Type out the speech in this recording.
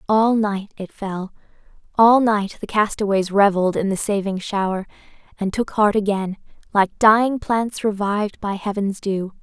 All night it fell. All night the castaways reveled in the saving shower, and took heart again, like dying plants revived by heaven's dew.